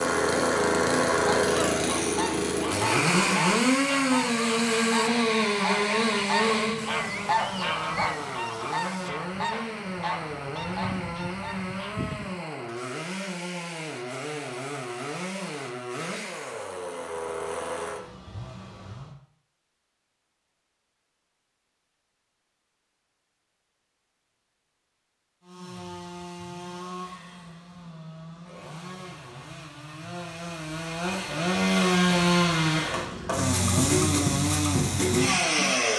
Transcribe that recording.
(no speech)